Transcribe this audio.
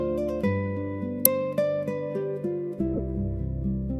(no speech)